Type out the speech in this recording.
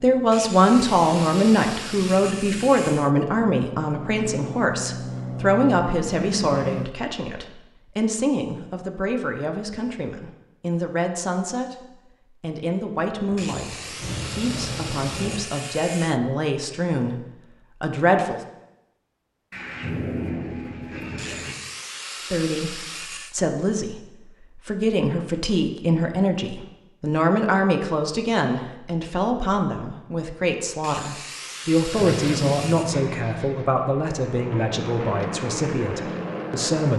There was one tall Norman knight who rode before the Norman army on a prancing horse, throwing up his heavy sword and catching it, and singing of the bravery of his countrymen. In the red sunset and in the white moonlight, heaps upon heaps of dead men lay strewn, a dreadful 30, said Lizzie, forgetting her fatigue in her energy. The Norman army closed again and fell upon them with great slaughter. The authorities are not so careful about the letter being legible by its recipient. The sermon